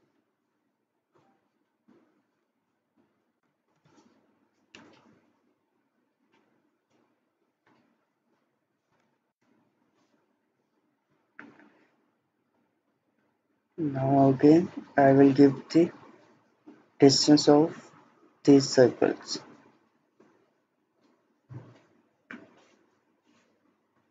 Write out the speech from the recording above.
Now again I will give the distance of these circles.